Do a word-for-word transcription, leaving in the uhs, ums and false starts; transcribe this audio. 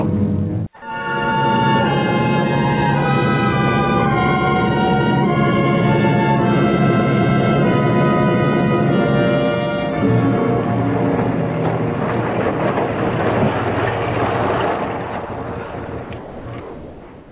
(no speech)